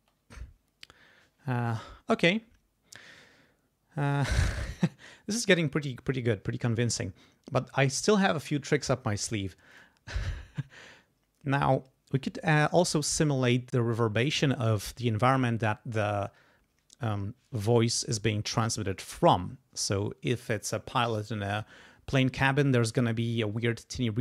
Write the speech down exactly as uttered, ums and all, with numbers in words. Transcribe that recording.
Uh, okay. Uh, this is getting pretty pretty good, pretty convincing. But I still have a few tricks up my sleeve. Now, we could uh, also simulate the reverberation of the environment that the um, voice is being transmitted from. So if it's a pilot in a plane cabin, there's going to be a weird tinny